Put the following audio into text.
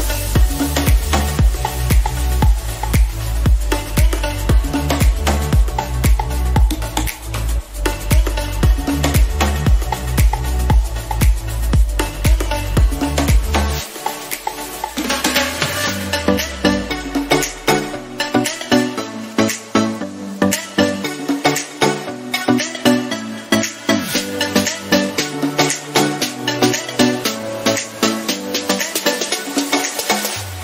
(no speech)